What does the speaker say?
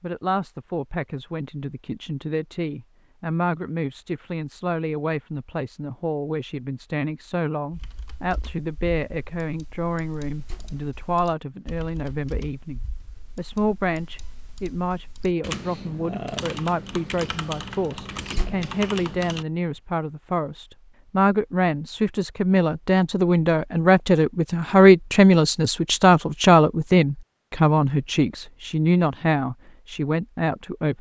But at last the 4 packers went into the kitchen to their tea, and Margaret moved stiffly and slowly away from the place in the hall where she had been standing so long, out through the bare echoing drawing room into the twilight of an early November evening. A small branch, it might be of rotten wood, or it might be broken by force, came heavily down in the nearest part of the forest. Margaret ran, swift as Camilla, down to the window and rapped at it with a hurried tremulousness which startled Charlotte within. Come on her cheeks, she knew not how. She went out to open